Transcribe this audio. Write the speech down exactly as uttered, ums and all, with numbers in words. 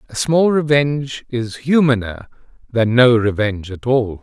A small revenge is humaner than no revenge at all.